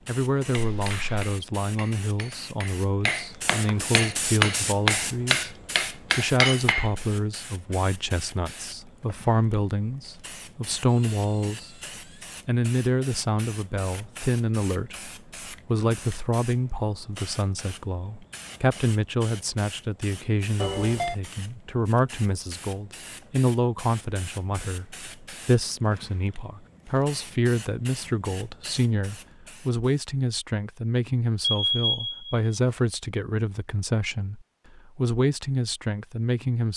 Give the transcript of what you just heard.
Everywhere there were long shadows lying on the hills, on the roads, on the enclosed fields of olive trees. The shadows of poplars, of wide chestnuts, of farm buildings, of stone walls, and in midair the sound of a bell, thin and alert, was like the throbbing pulse of the sunset glow. Captain Mitchell had snatched at the occasion of leave-taking to remark to Mrs. Gold, in a low confidential mutter, "This marks an epoch." Charles feared that Mr. Gold, Sr., was wasting his strength and making himself ill by his efforts to get rid of the concession, was wasting his strength and making himself